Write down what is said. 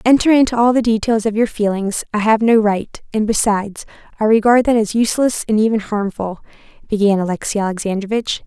Enter into all the details of your feelings. I have no right, and besides, I regard that as useless and even harmful, began Alexei Alexandrovich.